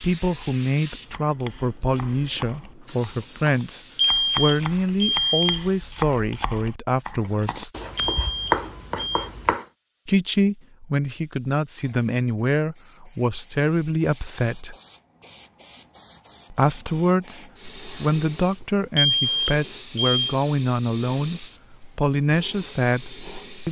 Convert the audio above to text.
People who made travel for Polynesia or her friends were nearly always sorry for it afterwards. Chi-Chi, when he could not see them anywhere, was terribly upset. Afterwards, when the doctor and his pets were going on alone, Polynesia said